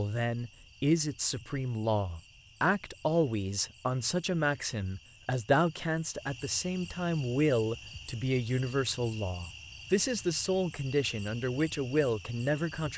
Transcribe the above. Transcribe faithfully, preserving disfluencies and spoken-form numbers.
then, is its supreme law. Act always on such a maxim as thou canst at the same time will to be a universal law. This is the sole condition under which a will can never contradict